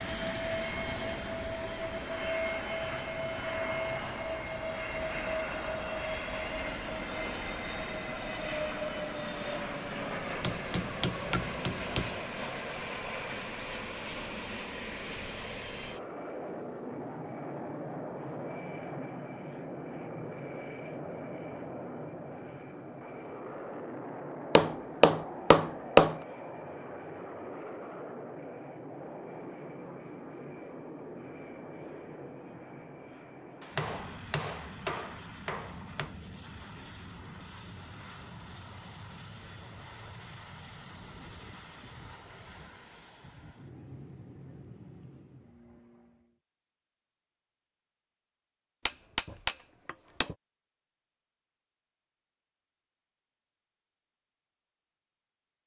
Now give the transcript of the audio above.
(no speech)